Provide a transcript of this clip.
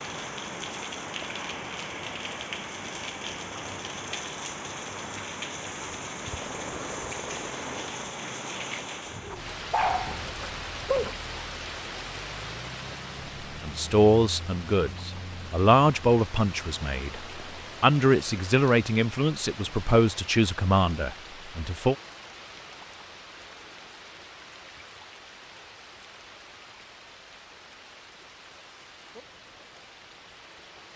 Stores and goods. A large bowl of punch was made. Under its exhilarating influence, it was proposed to choose a commander and to form.